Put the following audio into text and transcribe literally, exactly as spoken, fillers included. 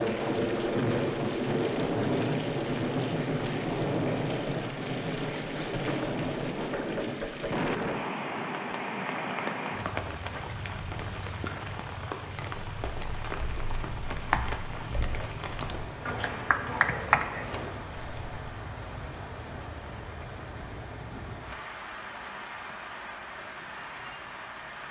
(no speech)